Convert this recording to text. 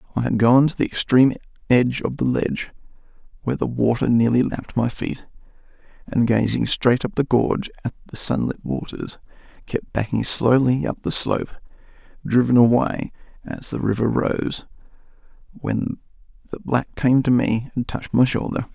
I had gone to the extreme edge of the ledge, where the water nearly lapped my feet, and gazing straight up the gorge at the sunlit waters, kept backing slowly up the slope, driven away as the river rose, when the black came to me and touched my shoulder.